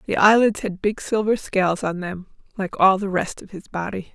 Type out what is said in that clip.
The eyelids had big silver scales on them, like all the rest of his body.